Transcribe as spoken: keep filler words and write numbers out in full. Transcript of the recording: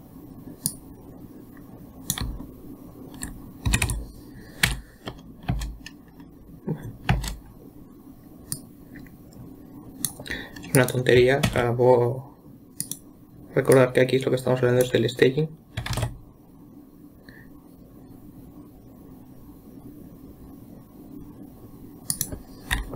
Una tontería, o sea, puedo recordar que aquí es lo que estamos hablando, es del staging.